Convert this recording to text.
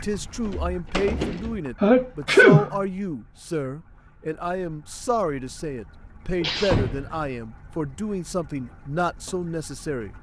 'Tis true I am paid for doing it, but so are you, sir, and I am sorry to say it, paid better than I am for doing something not so necessary.